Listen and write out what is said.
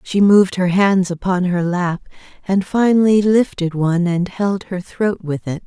She moved her hands upon her lap and finally lifted one and held her throat with it.